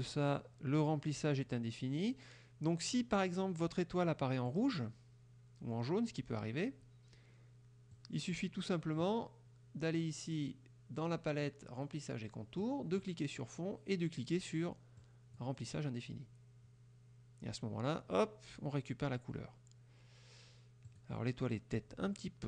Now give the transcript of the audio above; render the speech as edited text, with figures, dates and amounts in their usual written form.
Ça, le remplissage est indéfini. Donc si par exemple votre étoile apparaît en rouge ou en jaune, ce qui peut arriver, il suffit tout simplement d'aller ici dans la palette remplissage et contours, de cliquer sur fond et de cliquer sur remplissage indéfini. Et à ce moment-là, hop, on récupère la couleur. Alors l'étoile est peut-être un petit peu